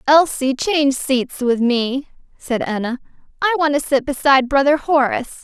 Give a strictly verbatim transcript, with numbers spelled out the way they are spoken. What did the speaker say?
"Elsie, change seats with me," said Enna. "I want to sit beside Brother Horace."